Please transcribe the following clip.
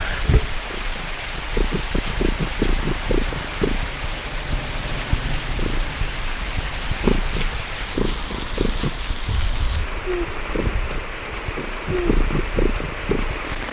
(no speech)